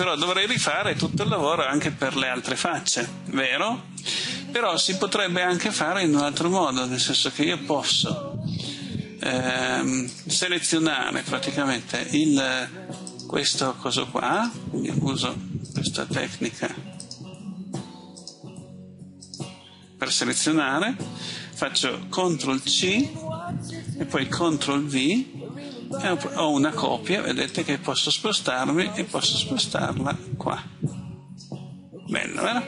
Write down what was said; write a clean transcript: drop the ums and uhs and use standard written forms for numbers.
Però dovrei rifare tutto il lavoro anche per le altre facce, vero? Però si potrebbe anche fare in un altro modo, nel senso che io posso selezionare praticamente questo coso qua, quindi uso questa tecnica per selezionare, faccio CTRL-C e poi CTRL-V e ho una copia, vedete che posso spostarmi e posso spostarla qua. Bello, vero?